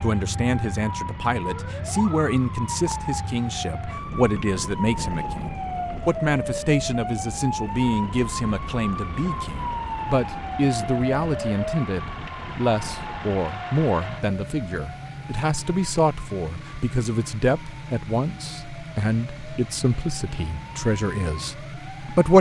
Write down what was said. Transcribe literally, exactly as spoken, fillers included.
To understand his answer to Pilate, see wherein consists his kingship, what it is that makes him a king, what manifestation of his essential being gives him a claim to be king. But is the reality intended less or more than the figure? It has to be sought for because of its depth at once and its simplicity. Treasure is. But what